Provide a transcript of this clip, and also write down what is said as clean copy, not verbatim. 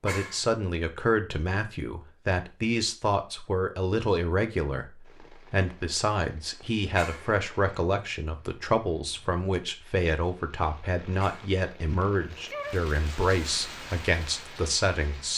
But it suddenly occurred to Matthew that these thoughts were a little irregular, and besides, he had a fresh recollection of the troubles from which Fayette Overtop had not yet emerged their embrace against the settings.